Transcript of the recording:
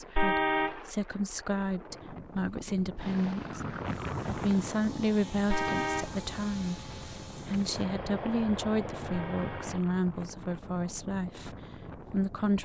had circumscribed Margaret's independence, had been silently rebelled against at the time, and she had doubly enjoyed the free walks and rambles of her forest life, from the contrast